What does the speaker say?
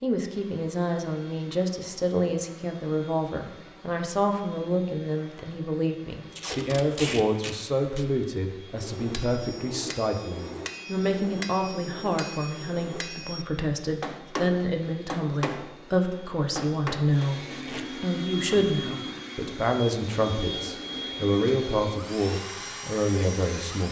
He was keeping his eyes on me just as steadily as he kept the revolver, and I saw from the look in them that he believed me. The air of the wards was so polluted as to be perfectly stifling. "You're making it awfully hard for me, honey," the boy protested, then admitted humbly, "Of course you want to know, and you should know. But banners and trumpets, though a real part of war, are only a very small